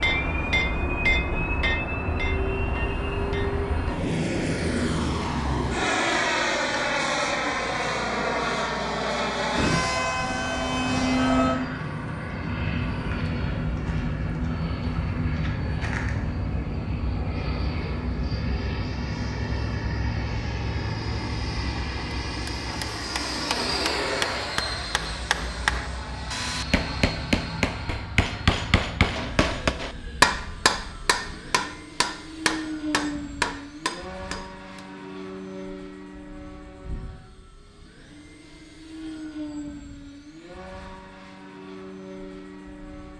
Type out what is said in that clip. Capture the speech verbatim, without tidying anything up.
(no speech)